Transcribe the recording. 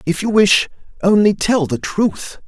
If you wish, only tell the truth.